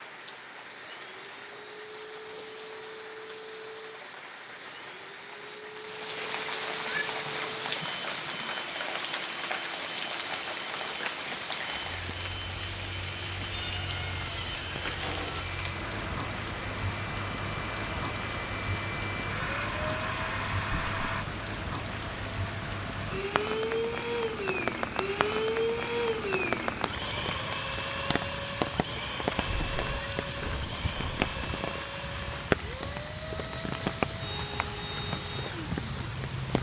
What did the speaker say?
(no speech)